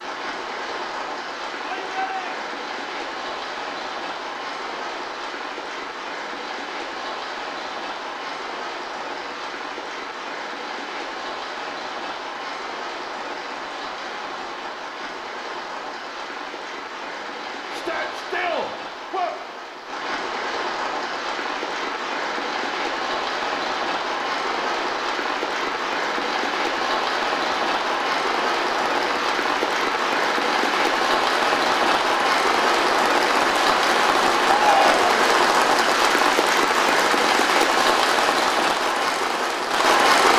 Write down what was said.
Stand still! What?